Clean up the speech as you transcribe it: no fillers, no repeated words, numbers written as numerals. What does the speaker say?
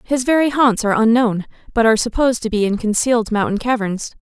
His very haunts are unknown, but are supposed to be in concealed mountain caverns.